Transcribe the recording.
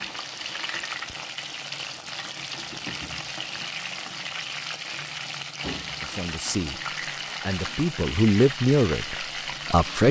From the sea, and the people who live near it are